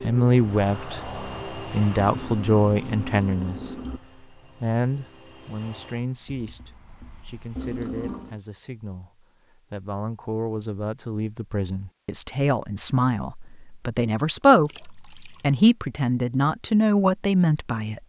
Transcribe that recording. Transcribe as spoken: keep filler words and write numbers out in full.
Emily wept in doubtful joy and tenderness, and when the strain ceased, she considered it as a signal that Valancourt was about to leave the prison. His tail and smile, but they never spoke, and he pretended not to know what they meant by it.